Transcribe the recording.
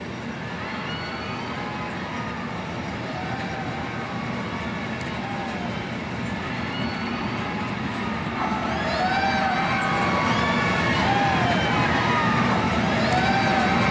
(no speech)